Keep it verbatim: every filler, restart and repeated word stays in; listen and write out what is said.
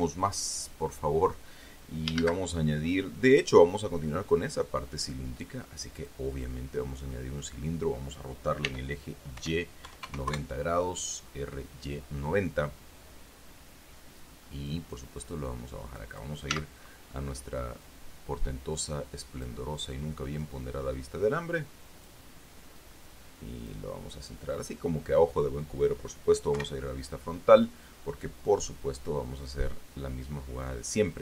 más, por favor, y vamos a añadir, de hecho vamos a continuar con esa parte cilíndrica, así que obviamente vamos a añadir un cilindro, vamos a rotarlo en el eje Y noventa grados, R Y noventa, y por supuesto lo vamos a bajar acá. Vamos a ir a nuestra portentosa, esplendorosa y nunca bien ponderada vista del hambre, y lo vamos a centrar así como que a ojo de buen cubero. Por supuesto vamos a ir a la vista frontal, porque por supuesto vamos a hacer la misma jugada de siempre.